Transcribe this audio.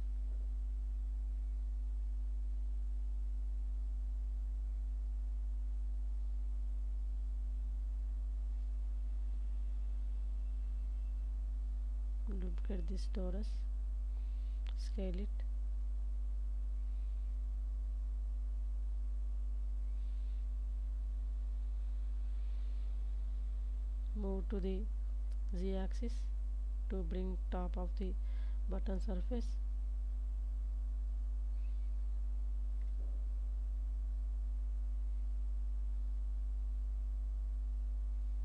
Look at this torus, scale it. Move to the z-axis to bring top of the button surface.